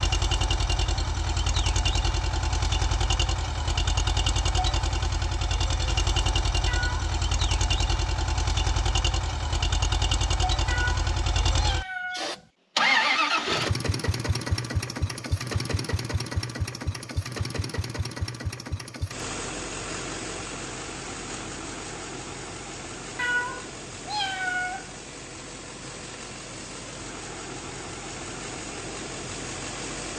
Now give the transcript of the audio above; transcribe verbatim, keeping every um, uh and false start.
(no speech)